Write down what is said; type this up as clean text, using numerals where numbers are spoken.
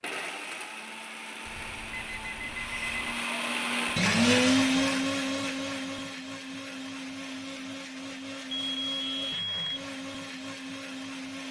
(no speech)